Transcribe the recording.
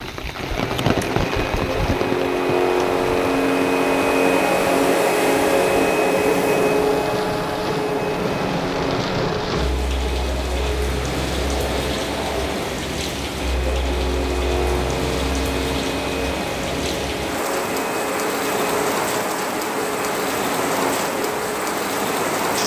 (no speech)